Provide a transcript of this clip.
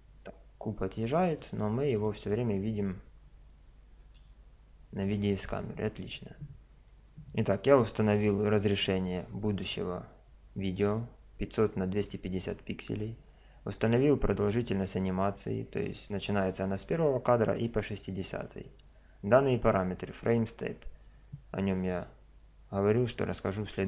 Так, куб отъезжает, но мы его все время видим на видео из камеры. Отлично. Итак, я установил разрешение будущего видео 500 на 250 пикселей. Установил продолжительность анимации, то есть начинается она с первого кадра и по 60. Данные параметры, frame step. О нем я говорил, что расскажу в следующем.